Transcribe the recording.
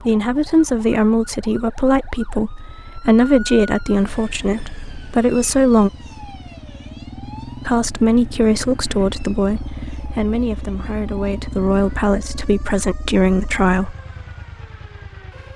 The inhabitants of the Emerald City were polite people, and never jeered at the unfortunate, but it was so long. Cast many curious looks towards the boy, and many of them hurried away to the royal palace to be present during the trial.